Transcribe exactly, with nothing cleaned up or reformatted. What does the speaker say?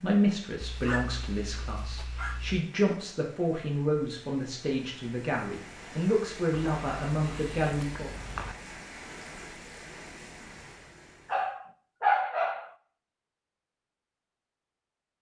My mistress belongs to this class. She jumps the fourteen rows from the stage to the gallery and looks for a lover among the gallery gods.